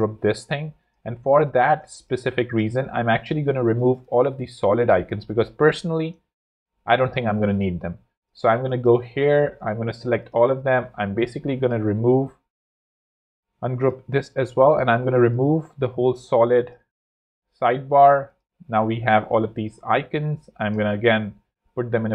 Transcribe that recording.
group this thing. And for that specific reason, I'm actually going to remove all of these solid icons because personally, I don't think I'm going to need them. So I'm going to go here. I'm going to select all of them. I'm basically going to ungroup this as well. And I'm going to remove the whole solid sidebar. Now we have all of these icons. I'm going to again put them in